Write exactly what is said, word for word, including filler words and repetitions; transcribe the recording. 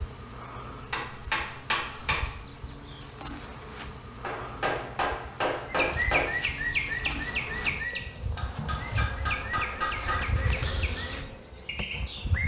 (no speech)